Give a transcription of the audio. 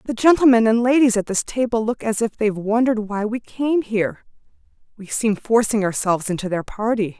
The gentlemen and ladies at this table look as if they've wondered why we came here. We seem forcing ourselves into their party.